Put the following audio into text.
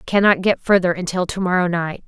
cannot get further until tomorrow night.